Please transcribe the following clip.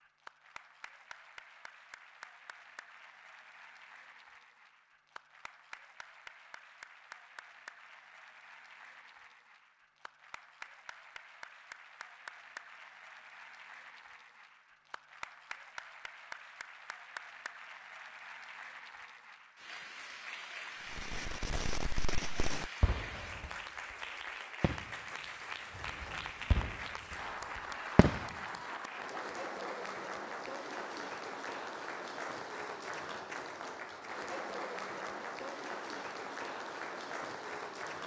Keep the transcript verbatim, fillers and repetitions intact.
(no speech)